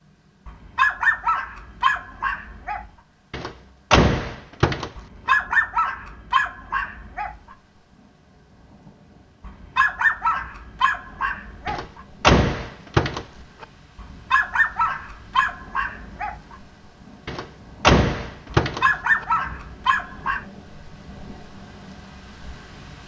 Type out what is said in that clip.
(no speech)